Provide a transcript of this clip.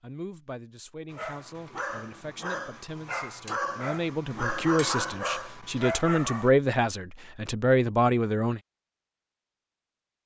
Unmoved by the dissuading counsel of an affectionate but timid sister, and unable to procure assistance, she determined to brave the hazard, and to bury the body with her own hands.